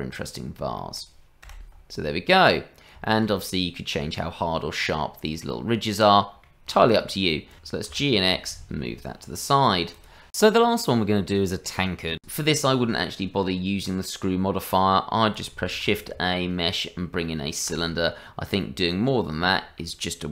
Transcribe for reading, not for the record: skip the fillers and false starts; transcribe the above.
interesting vase. So there we go. And obviously you could change how hard or sharp these little ridges are. Entirely up to you. So let's G and X and move that to the side. So the last one we're going to do is a tankard. For this I wouldn't actually bother using the screw modifier. I'd just press Shift A, mesh and bring in a cylinder. I think doing more than that is just a